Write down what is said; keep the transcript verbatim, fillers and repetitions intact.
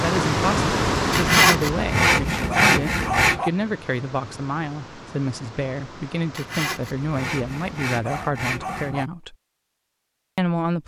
That is impossible. It's out of the way. If she found it, she could never carry the box a mile, said Missus Bear, beginning to think that her new idea might be rather a hard one to carry out. The animal on the